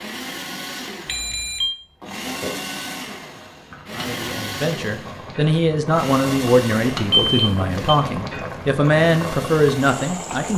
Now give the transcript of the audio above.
adventure, then he is not one of the ordinary people to whom I am talking. If a man prefers nothing, I can